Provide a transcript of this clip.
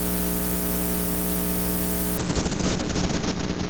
(no speech)